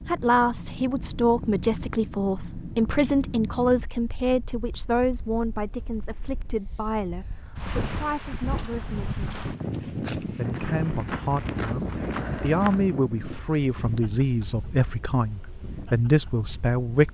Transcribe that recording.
At last he would stalk majestically forth, imprisoned in collars compared to which those worn by Dickens's afflicted Bylot were trifles not worth mentioning. In camp on hard ground, the army will be free from disease of every kind, and this will spell victory.